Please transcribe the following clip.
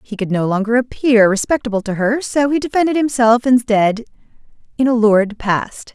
He could no longer appear respectable to her, so he defended himself instead in a lurid past.